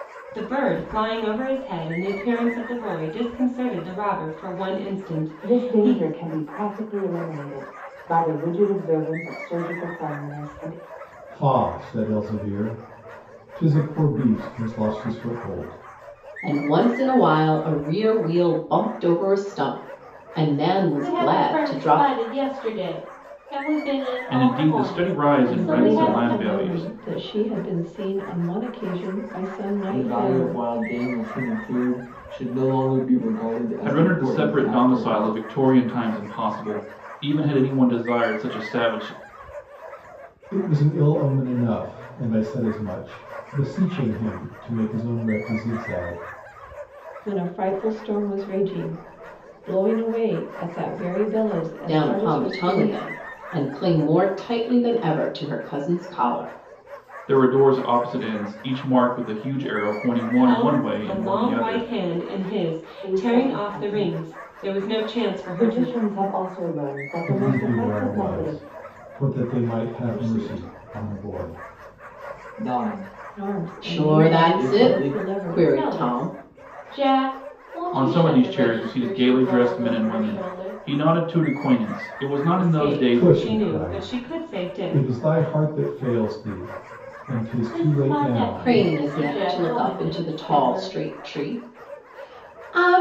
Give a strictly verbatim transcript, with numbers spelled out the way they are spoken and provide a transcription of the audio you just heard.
The bird flying over his head and the appearance of the boy disconcerted the robber for one instant. This danger can be practically eliminated by the rigid observance of surgical cleanliness and... Ha, said Elzevir. "'Tis a poor beast who's lost his foothold." And once in a while a rear wheel bumped over a stump, and Nan was glad to drop it. yesterday. And indeed, the steady rise in rents and land values. That she had been seen on one occasion by some night. The value of wild game and human food should no longer be regarded as... Had rendered the separate domicile of Victorian times impossible, even had anyone desired such a savage... It was an ill omen enough, and I said as much, beseeching him to make his own requisites out. When a frightful storm was raging, blowing away at that very billows down upon the tongue again, and cling more tightly than ever to her cousin's collar. There were doors at opposite ends, each marked with a huge arrow pointing one Held one way and one the other. A long right hand in his, tearing off the rings. There was no chance for her to... Magicians have also learned that the most effective method... But that they might have mercy on the boy. Nine. Sure that's it? Queried Tom. Jack, on some of these chairs we see the gaily dressed men and women. He nodded to an acquaintance. It was not in those days that she knew, but she could say Dick. It is thy heart that fails thee, and 'tis too late now. Craning his neck to look up into the tall, straight tree.